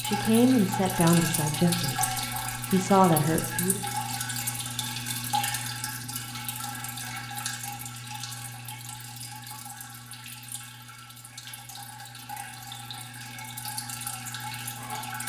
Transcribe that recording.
She came and sat down beside Jeffrey. He saw that her beautiful